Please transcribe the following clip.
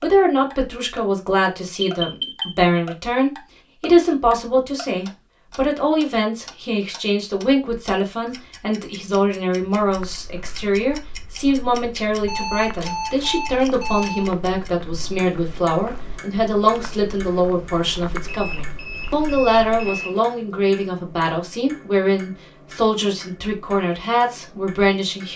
Whether or not Petrushka was glad to see the Baron return, it is impossible to say, but at all events he exchanged a wink with Selifan, and his ordinarily morose exterior seemed momentarily to brighten. Then she turned upon him a back that was smeared with flour, and had a long slit in the lower portion of its covering. Along the latter was a long engraving of a battle scene, wherein soldiers in three-cornered hats were brandishing